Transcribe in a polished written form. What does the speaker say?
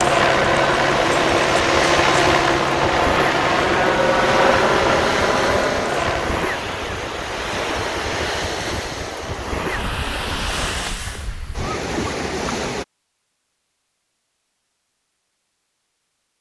(no speech)